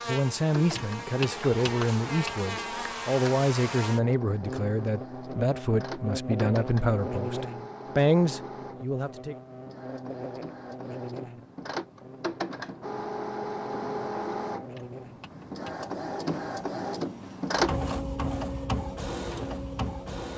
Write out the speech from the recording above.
But when Sam Eastman cut his foot over in the East Woods, all the wiseacres in the neighborhood declared that that foot must be done up in powder post. Bangs, you will have to take...